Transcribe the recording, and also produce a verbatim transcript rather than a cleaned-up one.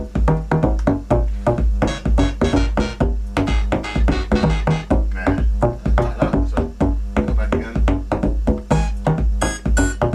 (no speech)